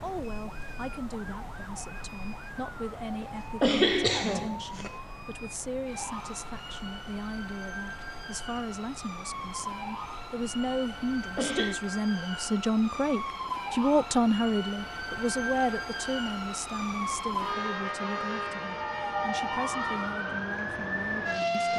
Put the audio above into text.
Oh well, I can do that then, said Tom, not with any epigrammatic intention, but with serious satisfaction at the idea that, as far as Latin was concerned, there was no hindrance to his resembling Sir John Craik. She walked on hurriedly, but was aware that the two men were standing still, able to look after her, and she presently heard them laughing loudly.